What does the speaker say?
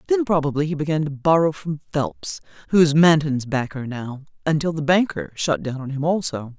Then probably he began to borrow from Phelps, whose Manton's backer now, until the banker shut down on him also.